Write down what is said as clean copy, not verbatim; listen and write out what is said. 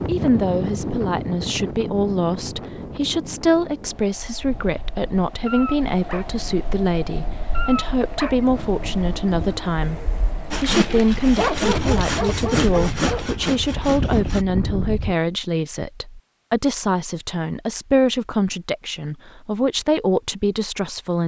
Even though his politeness should be all lost, he should still express his regret at not having been able to suit the lady, and hope to be more fortunate another time. He should then conduct her politely to the door, which he should hold open until her carriage leaves it. A decisive tone, a spirit of contradiction, of which they ought to be distrustful